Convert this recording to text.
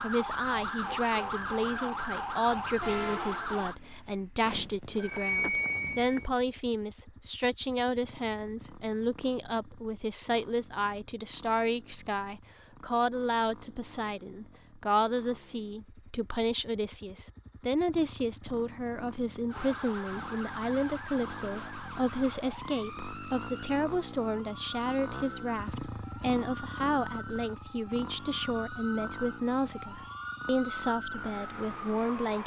From his eye he dragged a blazing pike, all dripping with his blood, and dashed it to the ground. Then Polyphemus, stretching out his hands and looking up with his sightless eye to the starry sky, called aloud to Poseidon, god of the sea, to punish Odysseus. Then Odysseus told her of his imprisonment in the island of Calypso, of his escape, of the terrible storm that shattered his raft, and of how at length he reached the shore and met with Nausicaa in the soft bed with warm blankets.